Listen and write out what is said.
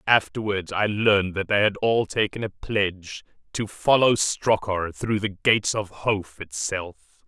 Afterwards, I learned that they had all taken a pledge to follow Strokar through the gates of Hof itself.